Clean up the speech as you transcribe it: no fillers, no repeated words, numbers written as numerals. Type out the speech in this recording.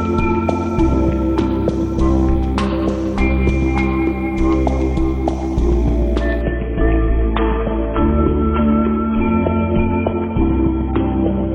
(no speech)